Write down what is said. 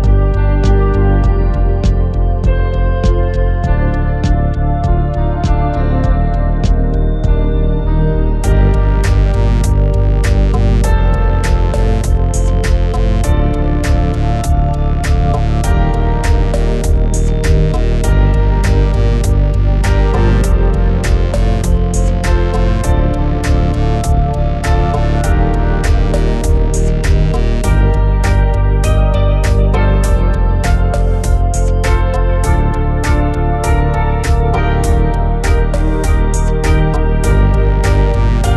(no speech)